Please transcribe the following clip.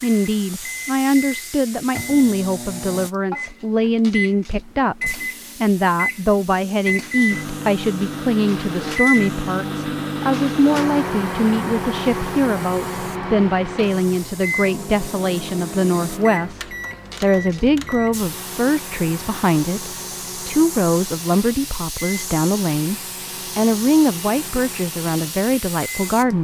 Indeed, I understood that my only hope of deliverance lay in being picked up, and that, though by heading east I should be clinging to the stormy parts, I was more likely to meet with a ship hereabouts than by sailing into the great desolation of the northwest. There is a big grove of fir trees behind it, 2 rows of Lombardy poplars down the lane, and a ring of white birches around a very delightful garden.